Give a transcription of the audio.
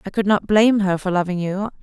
I could not blame her for loving you.